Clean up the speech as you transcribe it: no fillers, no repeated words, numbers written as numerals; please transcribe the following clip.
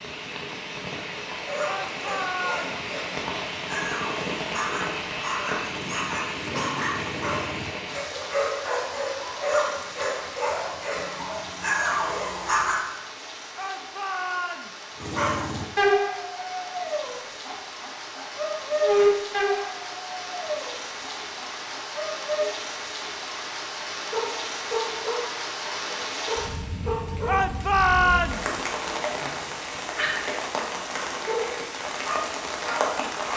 Advance!